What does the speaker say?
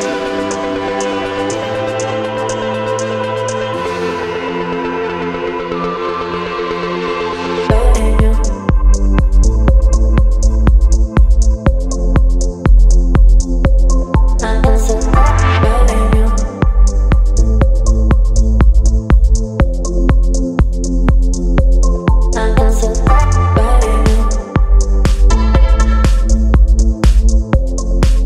(no speech)